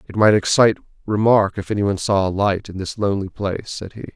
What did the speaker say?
"It might excite remark if anyone saw a light in this lonely place," said he.